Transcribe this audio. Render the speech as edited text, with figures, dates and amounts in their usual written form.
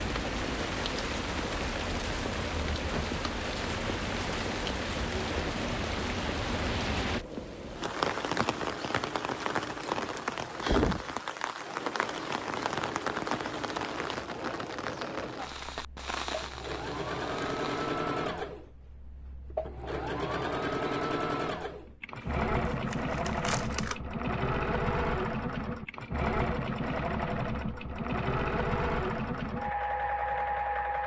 (no speech)